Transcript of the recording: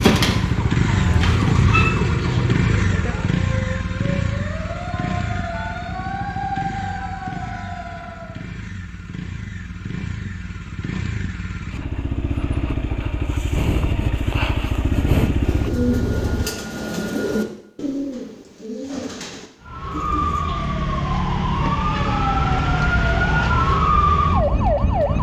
(no speech)